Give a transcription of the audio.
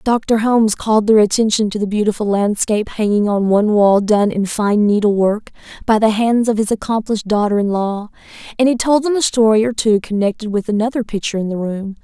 Dr. Holmes called their attention to the beautiful landscape hanging on one wall done in fine needlework by the hands of his accomplished daughter-in-law, and he told them a story or two connected with another picture in the room.